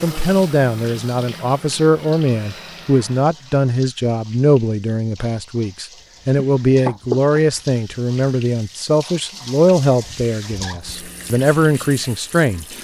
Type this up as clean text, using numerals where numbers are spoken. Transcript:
From Pennell down, there is not an officer or man who has not done his job nobly during the past weeks, and it will be a glorious thing to remember the unselfish, loyal help they are giving us. An ever-increasing strain,